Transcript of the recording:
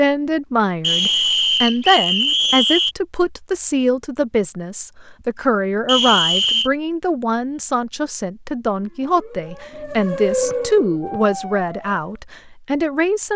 and admired. And then, as if to put the seal to the business, the courier arrived, bringing the one Sancho sent to Don Quixote, and this, too, was read out, and it raised some